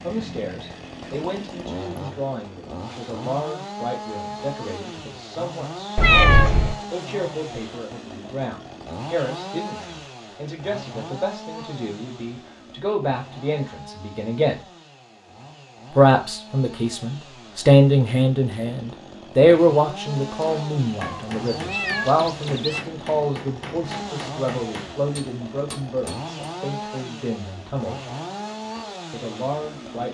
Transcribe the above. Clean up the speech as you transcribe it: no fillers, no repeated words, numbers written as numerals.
From the stairs, they went into the drawing room, which was a large, bright room decorated with somewhat small, though cheerful paper of blue ground. Harris didn't know, and suggested that the best thing to do would be to go back to the entrance and begin again. Perhaps from the casement, standing hand in hand, they were watching the calm moonlight on the river, while from the distant halls the boisterous revelry floated in broken bursts of faintly din and tumult. With a large, bright